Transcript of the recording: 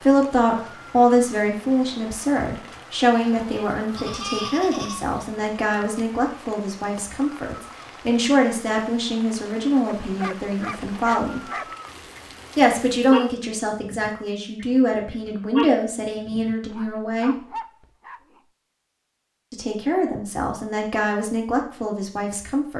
Philip thought all this very foolish and absurd, showing that they were unfit to take care of themselves, and that Guy was neglectful of his wife's comforts, in short, establishing his original opinion of their youth and folly. "Yes, but you don't look at yourself exactly as you do at a painted window," said Amy in her demure way. "To take care of themselves, and that Guy was neglectful of his wife's comfort."